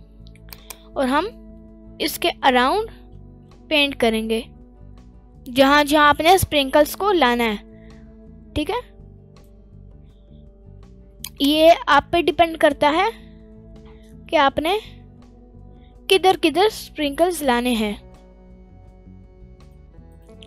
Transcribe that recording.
और हम इसके अराउंड पेंट करेंगे जहाँ जहाँ आपने स्प्रिंकल्स को लाना है। ठीक है, ये आप पे डिपेंड करता है कि आपने किधर किधर स्प्रिंकल्स लाने हैं।